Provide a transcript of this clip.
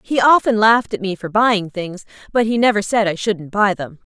He often laughed at me for buying things, but he never said I shouldn't buy them.